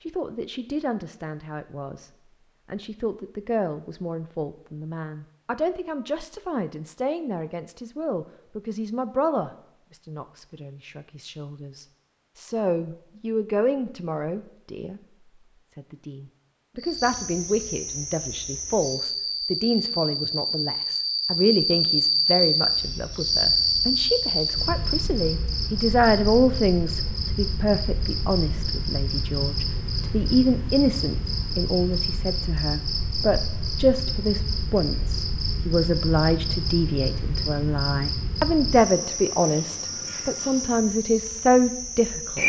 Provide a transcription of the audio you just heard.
She thought that she did understand how it was, and she thought that the girl was more in fault than the man. "I don't think I'm justified in staying there against his will, because he's my brother." Mr. Knox could only shrug his shoulders. "So you are going to morrow, dear?" said the Dean. Because that had been wicked and devilishly false, the Dean's folly was not the less. "I really think he's very much in love with her, and she behaves quite prettily. He desired of all things to be perfectly honest with Lady George, to be even innocent in all that he said to her, but just for this once he was obliged to deviate into a lie. I've endeavoured to be honest, but sometimes it is so difficult.